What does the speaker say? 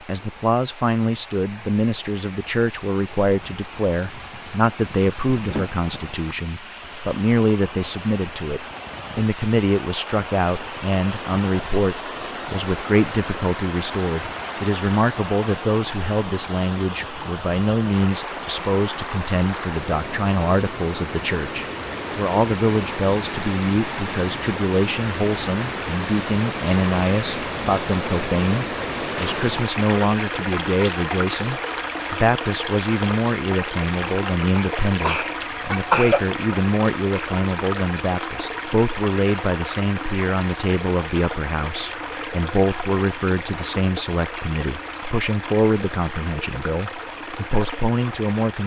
As the clause finally stood, the ministers of the church were required to declare, not that they approved of her constitution, but merely that they submitted to it. In the committee it was struck out, and, on the report, was with great difficulty restored. It is remarkable that those who held this language were by no means disposed to contend for the doctrinal articles of the church. Were all the village bells to be mute because Tribulation Wholesome and Deacon Ananias thought them profane? Was Christmas no longer to be a day of rejoicing? The Baptist was even more irreclaimable than the Independent, and the Quaker even more irreclaimable than the Baptist. Both were laid by the same peer on the table of the upper house, and both were referred to the same select committee, pushing forward the comprehension bill, and postponing to a more